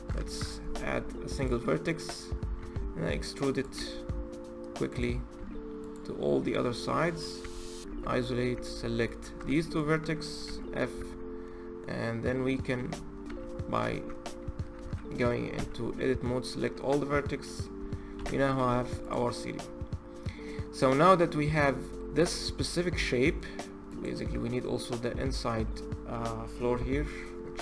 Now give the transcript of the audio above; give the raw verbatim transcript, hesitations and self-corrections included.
Let's add a single vertex and I extrude it quickly to all the other sides. Isolate, select these two vertices, F, and then we can, by going into edit mode, select all the vertices. We now have our ceiling. So now that we have this specific shape, basically we need also the inside uh, floor here, which